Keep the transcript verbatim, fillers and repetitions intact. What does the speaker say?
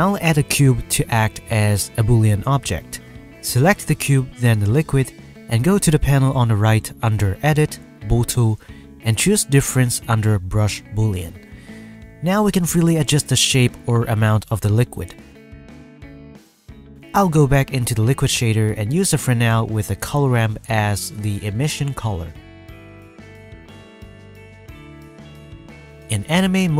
Now add a cube to act as a Boolean object. Select the cube, then the liquid, and go to the panel on the right under Edit, Bool Tool, and choose Difference under Brush Boolean. Now we can freely adjust the shape or amount of the liquid. I'll go back into the liquid shader and use the Fresnel with the color ramp as the emission color. In Anime